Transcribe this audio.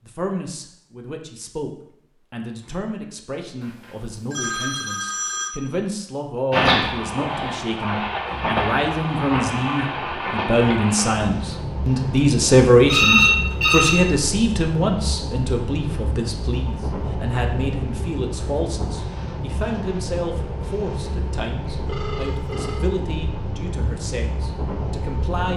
The firmness with which he spoke, and the determined expression of his noble countenance, convinced Loch awe that he was not to be shaken, and rising from his knee, he bowed in silence. And these asseverations, for she had deceived him once into a belief of displease, and had made him feel its falseness, he found himself forced at times, out of the civility due to her sex, to comply